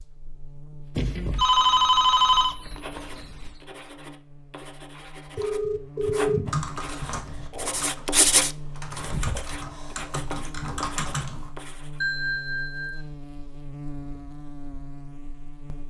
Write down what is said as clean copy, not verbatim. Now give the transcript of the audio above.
(no speech)